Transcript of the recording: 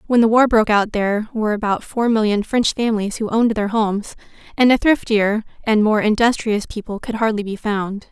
When the war broke out, there were about 4 million French families who owned their homes, and a thriftier and more industrious people could hardly be found.